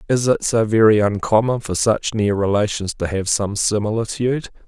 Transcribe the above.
Is it so very uncommon for such near relations to have some similitude?